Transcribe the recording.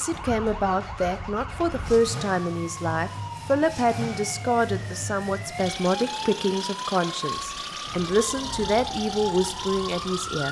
It came about that, not for the first time in his life, Philip hadn't discarded the somewhat spasmodic prickings of conscience and listened to that evil whispering at his ear.